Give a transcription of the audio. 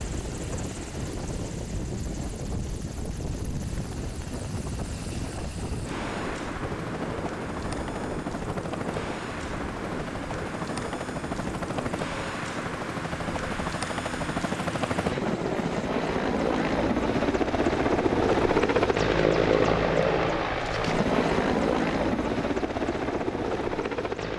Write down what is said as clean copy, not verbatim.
(no speech)